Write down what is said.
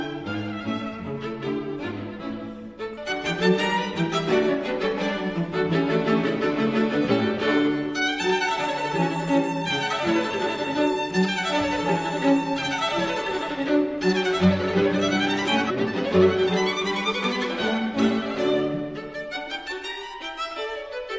(no speech)